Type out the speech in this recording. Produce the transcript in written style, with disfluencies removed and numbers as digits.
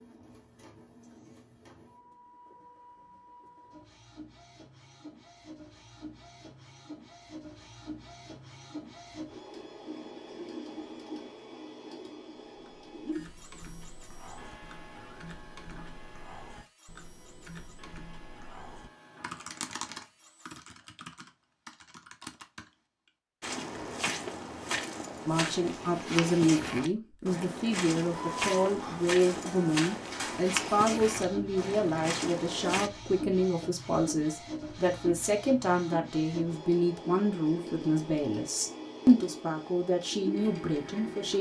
Marching up resolutely was the figure of a tall, brave woman, and Spargo suddenly realized with a sharp quickening of his pulses that for the second time that day he was beneath one roof with Miss Bayliss. To Spargo that she knew Brayton, for she